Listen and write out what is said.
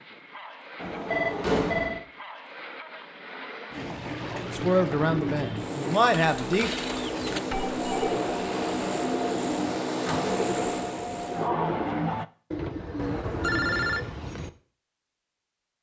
Swerved around the bend. Might have to deep.